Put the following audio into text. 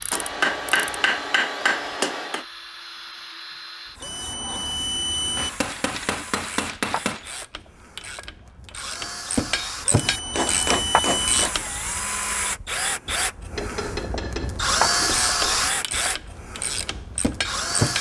(no speech)